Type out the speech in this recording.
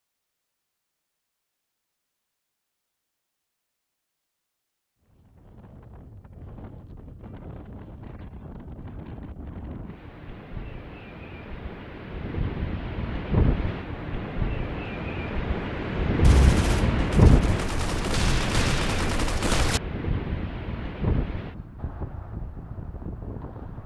(no speech)